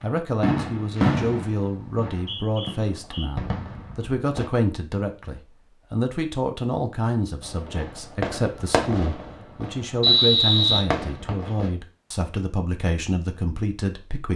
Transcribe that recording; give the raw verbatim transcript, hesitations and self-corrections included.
I recollect he was a jovial, ruddy, broad-faced man, that we got acquainted directly, and that we talked on all kinds of subjects except the school, which he showed a great anxiety to avoid after the publication of the completed Pickwick